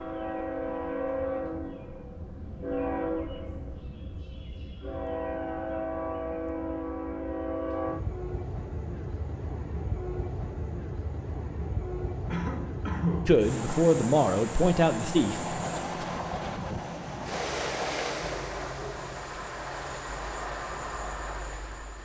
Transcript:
Should, before the morrow, point out the thief.